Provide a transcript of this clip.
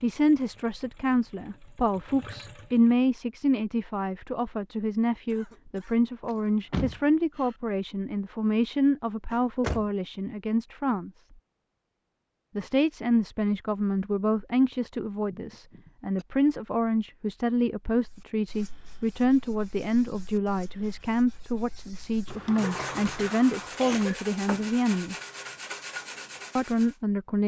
He sent his trusted counsellor, Paul Fouques, in May 1685 to offer to his nephew, the Prince of Orange, his friendly co operation in the formation of a powerful coalition against France. The States and the Spanish government were both anxious to avoid this, and the Prince of Orange, who steadily opposed the treaty, returned towards the end of July to his camp to watch the siege of Mons and to prevent its falling into the hands of the enemy. Squadron under